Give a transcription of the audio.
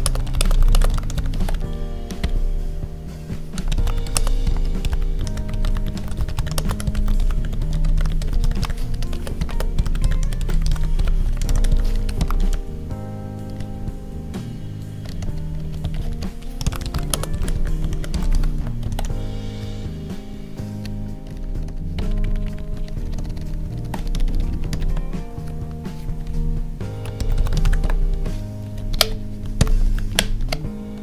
(no speech)